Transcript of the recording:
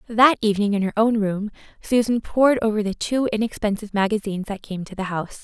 That evening in her own room, Susan pored over the 2 inexpensive magazines that came to the house.